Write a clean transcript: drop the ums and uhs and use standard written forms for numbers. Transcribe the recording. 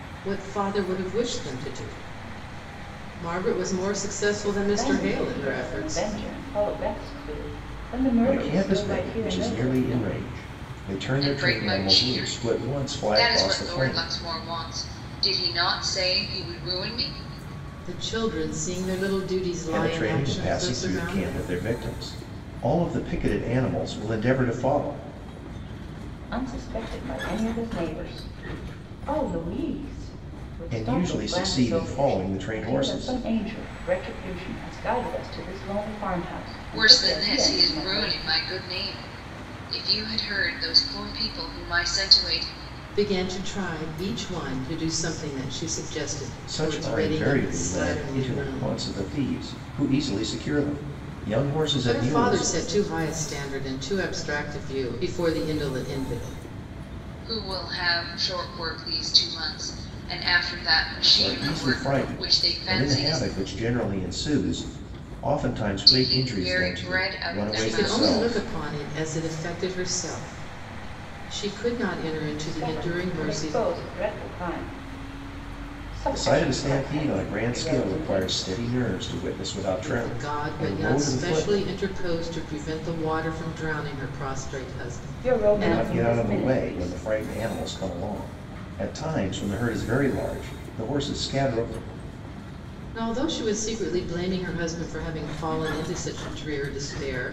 what Father would have wished them to do. Margaret was more successful than Mr. Hale in her efforts. On a campus picnic which is nearly in range, they turn their training animals and split one fly across the plain. That is what Lord Luxmore wants. Did he not say he would ruin me? The children, seeing their little duties lie in action, is passing through the camp of their victims. All of the picketed animals will endeavor to follow. Unsuspected by any of his neighbors. Oh, Louise! And usually succeed in following the trained horses. Some angel of retribution has guided us to this lonely farmhouse. Worse than this, he is ruining my good name. If you had heard those poor people whom I sent away began to try, each one, to do something that she suggested. Such are invariably led into the haunts of the thieves, who easily secure them. Young horses and mules. Father set too high a standard and too abstract a view before the indolent infidel. Who will have short work these 2 months, and after that machinery work, which they fancy. And in the havoc which generally ensues, oftentimes great injuries done to them, run away from themselves. She could only look upon it as it affected herself. She could not enter into the enduring mercies of dreadful crime. The sight of a stampede on a grand scale requires steady nerves to witness without tremor. God, but not specially interposed to prevent the water from drowning her prostrate husband. And not get out of the way when the frightened animals come along. At times, when the herd is very large, the horses scatter up. And although she was secretly blaming her husband for having fallen into such a drear despair,